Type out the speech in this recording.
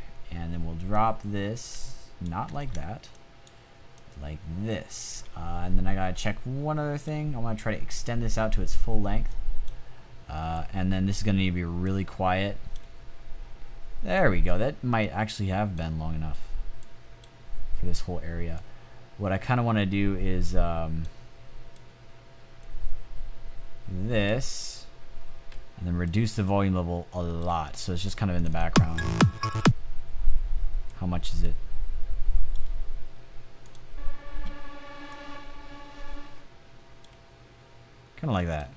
And then we'll drop this, not like that, like this. And then I gotta check one other thing. I wanna try to extend this out to its full length. And then this is gonna need to be really quiet. There we go. That might actually have been long enough for this whole area. What I kind of want to do is this, and then reduce the volume level a lot, so it's just kind of in the background. How much is it? Kind of like that.